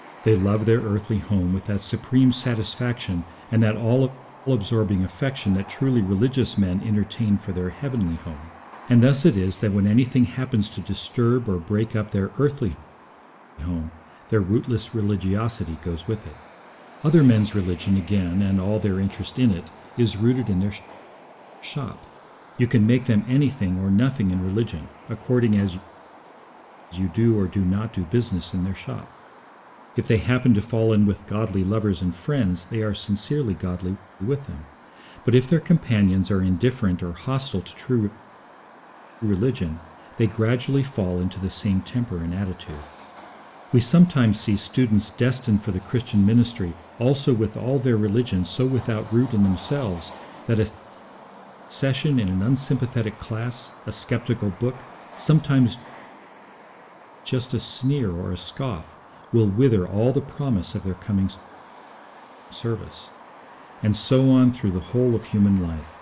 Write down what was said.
They love their earthly home with that supreme satisfaction and that all-absorbing affection that truly religious men entertain for their heavenly home. And thus it is that when anything happens to disturb or break up their earthly home, their rootless religiosity goes with it. Other men's religion, again, and all their interest in it, is rooted in their shop. You can make them anything or nothing in religion, according as you do or do not do business in their shop. If they happen to fall in with godly lovers and friends, they are sincerely godly with them. But if their companions are indifferent or hostile to true religion, they gradually fall into the same temper and attitude. We sometimes see students destined for the Christian ministry, also with all their religion so without root in themselves, that a session in an unsympathetic class, a skeptical book, sometimes just a sneer or a scoff, will wither all the promise of their coming service. And so on through the whole of human life.